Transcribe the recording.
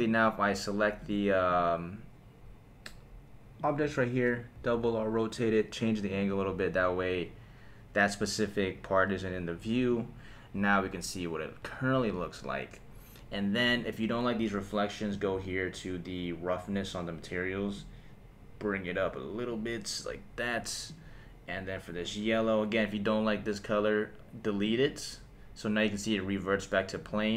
Now if I select the objects right here, double or rotate it, change the angle a little bit, that way that specific part isn't in the view. Now we can see what it currently looks like. And then if you don't like these reflections, go here to the roughness on the materials, bring it up a little bit like that. And then for this yellow, again, if you don't like this color, delete it. So now you can see it reverts back to plain.